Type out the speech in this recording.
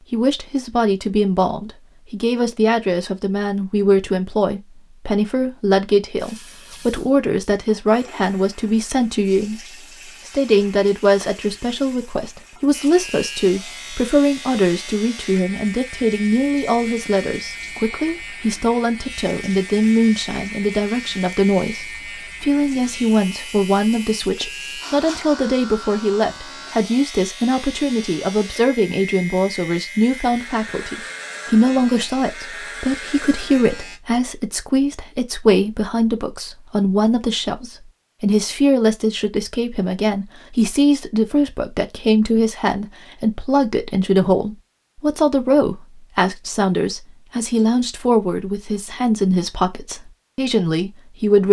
He wished his body to be embalmed. He gave us the address of the man we were to employ, Pennifer, Ludgate Hill, with orders that his right hand was to be sent to you, stating that it was at your special request. He was listless too, preferring others to read to him and dictating nearly all his letters. Quickly, he stole on tiptoe in the dim moonshine in the direction of the noise, feeling as he went for one of the switches. Not until the day before he left had Eustace an opportunity of observing Adrian Borlsover's newfound faculty. He no longer saw it, but he could hear it as it squeezed its way behind the books on one of the shelves. In his fear lest it should escape him again, he seized the first book that came to his hand and plugged it into the hole. "What's all the row?" asked Saunders, as he lounged forward with his hands in his pockets. Occasionally, he would